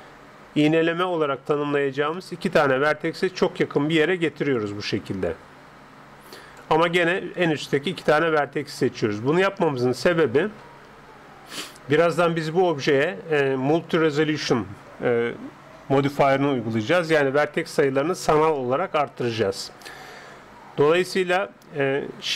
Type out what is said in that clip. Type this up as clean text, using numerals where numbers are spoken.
İğneleme olarak tanımlayacağımız 2 tane vertex'i çok yakın bir yere getiriyoruz bu şekilde. Ama gene en üstteki 2 tane vertex'i seçiyoruz. Bunu yapmamızın sebebi, birazdan biz bu objeye multi-resolution modifier'ını uygulayacağız. Yani vertex sayılarını sanal olarak arttıracağız. Dolayısıyla